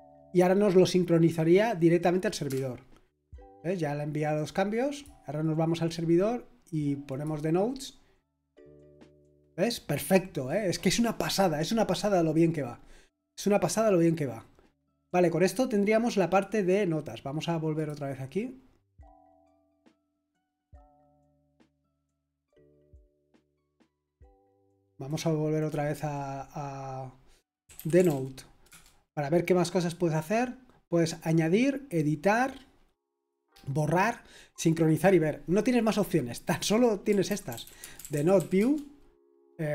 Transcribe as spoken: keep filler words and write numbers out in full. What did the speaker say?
y ahora nos lo sincronizaría directamente al servidor. ¿Ves? Ya le he enviado los cambios, ahora nos vamos al servidor y ponemos de notes. ¿Ves? Perfecto, ¿eh? Es que es una pasada, es una pasada lo bien que va. Es una pasada lo bien que va. Vale, con esto tendríamos la parte de notas. Vamos a volver otra vez aquí. Vamos a volver otra vez a, a Denote para ver qué más cosas puedes hacer. Puedes añadir, editar, borrar, sincronizar y ver. No tienes más opciones, tan solo tienes estas. Denote View, eh,